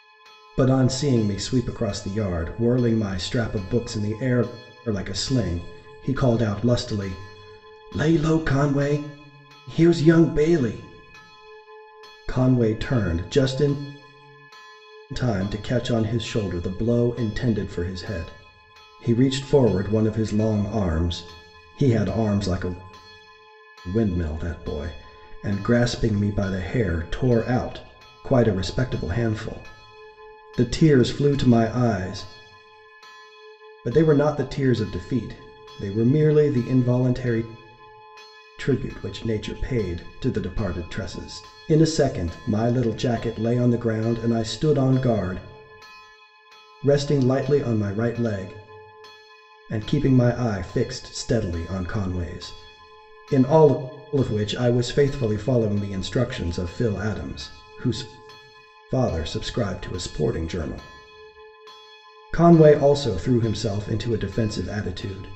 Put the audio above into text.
But on seeing me sweep across the yard, whirling my strap of books in the air like a sling, he called out lustily, "Lay low, Conway! Here's young Bailey!" Conway turned just in time to catch on his shoulder the blow intended for his head. He reached forward one of his long arms — he had arms like a windmill, that boy — and grasping me by the hair, tore out quite a respectable handful. The tears flew to my eyes, but they were not the tears of defeat. They were merely the involuntary tribute which nature paid to the departed tresses. In a second, my little jacket lay on the ground, and I stood on guard, resting lightly on my right leg and keeping my eye fixed steadily on Conway's, in all of which I was faithfully following the instructions of Phil Adams, whose father subscribed to a sporting journal. Conway also threw himself into a defensive attitude.